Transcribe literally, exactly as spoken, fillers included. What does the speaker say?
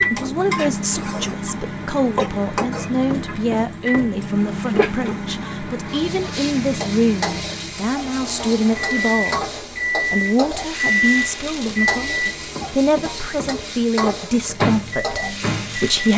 It was one of those sumptuous but cold apartments known to Pierre only from the front approach, but even in this room there now stood an empty bar, and water had been spilled on the carpet. The never-present feeling of discomfort which he